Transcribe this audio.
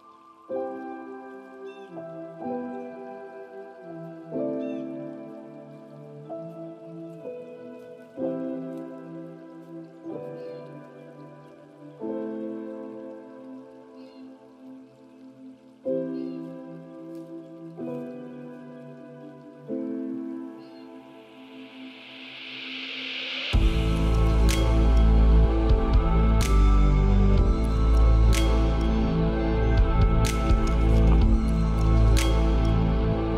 (no speech)